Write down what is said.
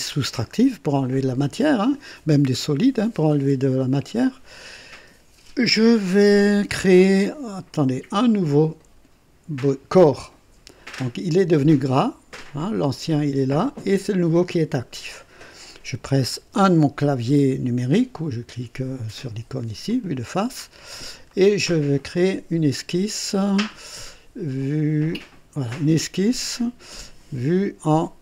soustractive pour enlever de la matière, hein, même des solides, hein, pour enlever de la matière. Je vais créer, attendez, un nouveau corps. Donc il est devenu gras, hein, l'ancien il est là, et c'est le nouveau qui est actif. Je presse un de mon clavier numérique, où je clique sur l'icône ici, vue de face, et je vais créer une esquisse, vue, voilà, une esquisse, vue en